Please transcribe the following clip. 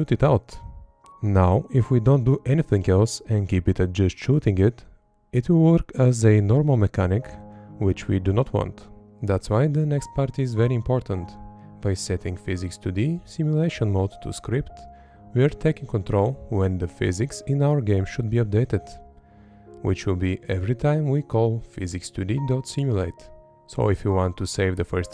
shoot it out. Now, if we don't do anything else and keep it at just shooting it, it will work as a normal mechanic, which we do not want. That's why the next part is very important. By setting Physics 2D simulation mode to script, we are taking control when the physics in our game should be updated, which will be every time we call physics2d.simulate. So if you want to save the first